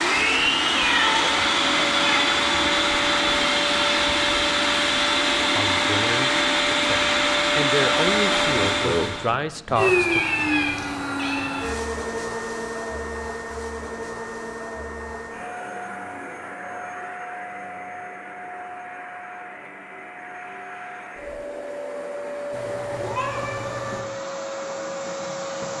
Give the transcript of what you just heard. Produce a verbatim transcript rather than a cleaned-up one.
And they're only here when the dry starts to